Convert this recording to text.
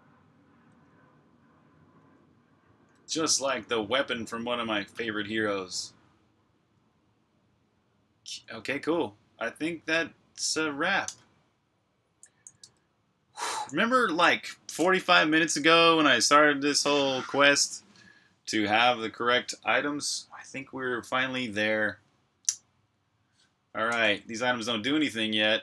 Just like the weapon from one of my favorite heroes. Okay, cool. I think that's a wrap. Remember like 45 minutes ago when I started this whole quest to have the correct items? I think we're finally there. Alright, these items don't do anything yet.